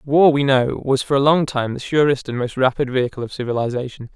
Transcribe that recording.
War, we know, was for a long time the surest and most rapid vehicle of civilization.